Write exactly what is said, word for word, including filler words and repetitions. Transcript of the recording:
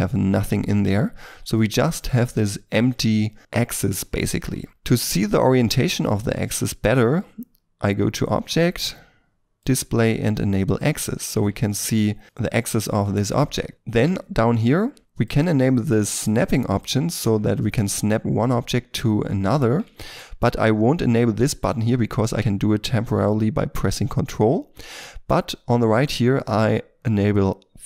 have nothing in there. So we just have this empty axis basically. To see the orientation of the axis better, I go to Object, Display and Enable Axis. So we can see the axis of this object. Then down here, we can enable the snapping option so that we can snap one object to another. But I won't enable this button here because I can do it temporarily by pressing Control. But on the right here, I enable